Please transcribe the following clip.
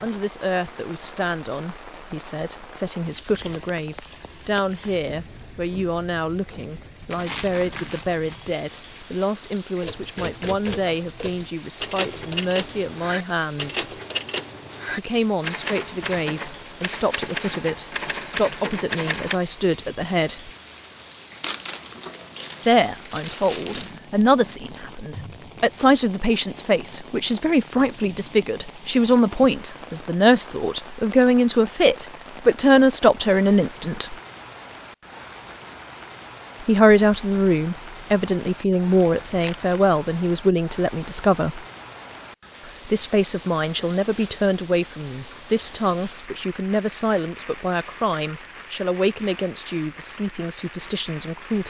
"Under this earth that we stand on," he said, setting his foot on the grave, "down here, where you are now looking, lie buried with the buried dead, the last influence which might one day have gained you respite and mercy at my hands." He came on straight to the grave, and stopped at the foot of it, stopped opposite me as I stood at the head. There, I'm told, another scene happened. At sight of the patient's face, which is very frightfully disfigured, she was on the point, as the nurse thought, of going into a fit, but Turner stopped her in an instant. He hurried out of the room, evidently feeling more at saying farewell than he was willing to let me discover. "This face of mine shall never be turned away from you. This tongue, which you can never silence but by a crime, shall awaken against you the sleeping superstitions and cruelties